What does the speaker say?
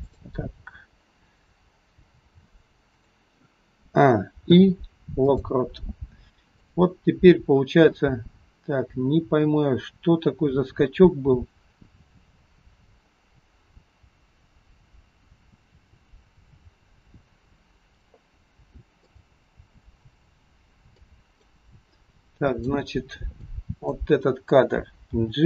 Так. И локрот. Вот теперь получается, так, не пойму, что такое за скачок был. Так, значит, вот этот кадр G.